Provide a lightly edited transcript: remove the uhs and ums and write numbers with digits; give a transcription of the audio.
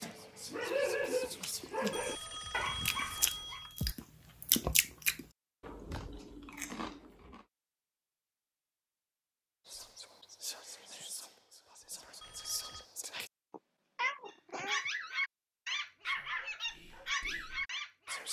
(no speech)